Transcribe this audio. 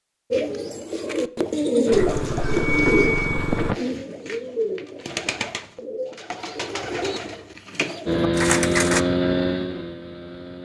(no speech)